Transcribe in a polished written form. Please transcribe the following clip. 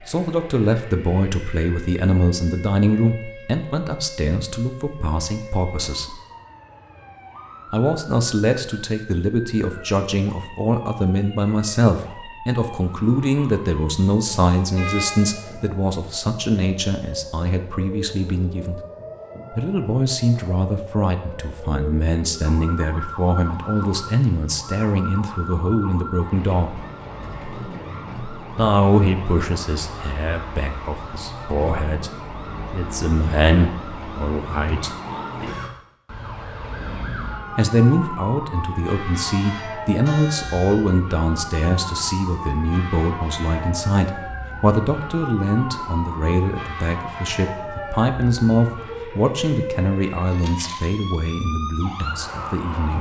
So the doctor left the boy to play with the animals in the dining room and went upstairs to look for passing porpoises. I was thus led to take the liberty of judging of all other men by myself, and of concluding that there was no science in existence that was of such a nature as I had previously been given. The little boy seemed rather frightened to find a man standing there before him and all those animals staring in through the hole in the broken door. Now he pushes his hair back off his forehead. It's a man, all right. As they moved out into the open sea, the animals all went downstairs to see what their new boat was like inside, while the doctor leaned on the rail at the back of the ship, the pipe in his mouth, watching the Canary Islands fade away in the blue dusk of the evening.